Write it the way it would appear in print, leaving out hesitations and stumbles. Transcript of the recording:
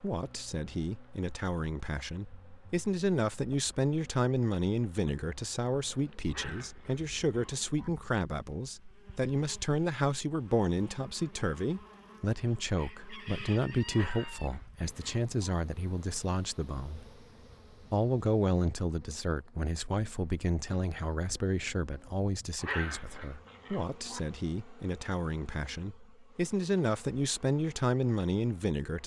"What," said he, in a towering passion, "isn't it enough that you spend your time and money in vinegar to sour sweet peaches, and your sugar to sweeten crab apples, that you must turn the house you were born in topsy-turvy?" Let him choke, but do not be too hopeful, as the chances are that he will dislodge the bone. All will go well until the dessert, when his wife will begin telling how raspberry sherbet always disagrees with her. "What," said he, in a towering passion, "isn't it enough that you spend your time and money in vinegar